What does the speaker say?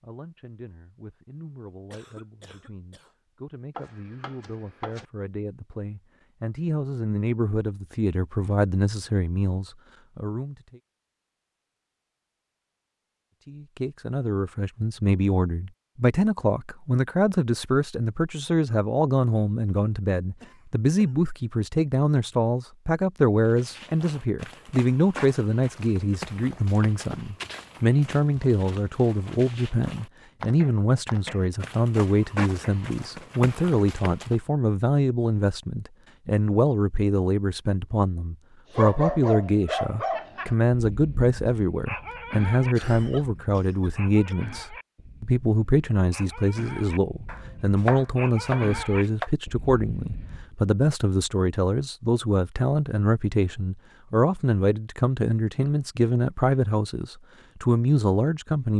A lunch and dinner, with innumerable light edibles between, go to make up the usual bill of fare for a day at the play, and tea houses in the neighborhood of the theater provide the necessary meals, a room to take tea, cakes, and other refreshments may be ordered. By 10 o'clock, when the crowds have dispersed and the purchasers have all gone home and gone to bed, the busy booth-keepers take down their stalls, pack up their wares, and disappear, leaving no trace of the night's gaieties to greet the morning sun. Many charming tales are told of old Japan, and even Western stories have found their way to these assemblies. When thoroughly taught, they form a valuable investment, and well repay the labor spent upon them, for a popular geisha commands a good price everywhere, and has her time overcrowded with engagements. The people who patronize these places is low, and the moral tone of some of the stories is pitched accordingly, but the best of the storytellers, those who have talent and reputation, are often invited to come to entertainments given at private houses, to amuse a large company